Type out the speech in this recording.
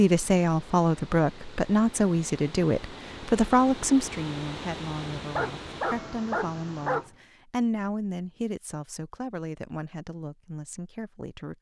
Easy to say I'll follow the brook, but not so easy to do it, for the frolicsome stream went headlong over rocks, crept under fallen logs, and now and then hid itself so cleverly that one had to look and listen carefully to